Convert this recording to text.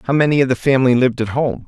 How many of the family lived at home?